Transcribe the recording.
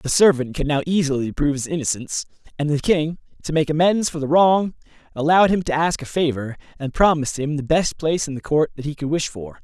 The servant could now easily prove his innocence, and the king, to make amends for the wrong, allowed him to ask a favor and promised him the best place in the court that he could wish for.